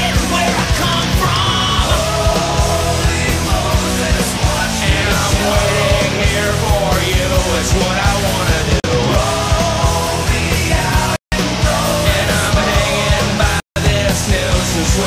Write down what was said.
(no speech)